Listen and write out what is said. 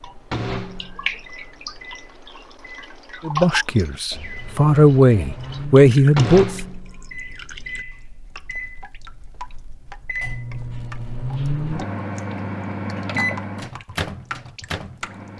The Bashkirs, far away, where he had both.